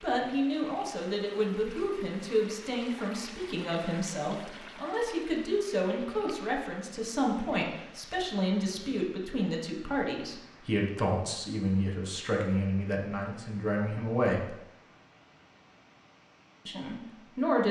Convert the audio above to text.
But he knew also that it would behoove him to abstain from speaking of himself unless he could do so in close reference to some point, especially in dispute between the two parties. He had thoughts even yet of striking the enemy that night and driving him away. Nor did